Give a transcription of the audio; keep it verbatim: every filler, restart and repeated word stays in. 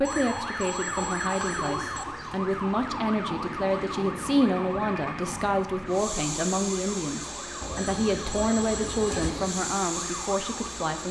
quickly extricated from her hiding place, and with much energy declared that she had seen Onawanda disguised with war paint among the Indians, and that he had torn away the children from her arms before she could fly from